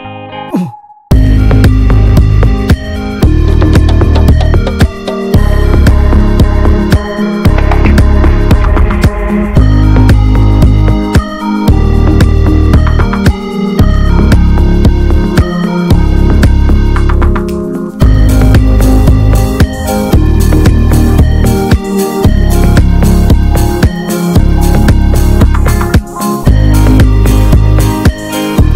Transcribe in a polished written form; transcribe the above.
(no speech)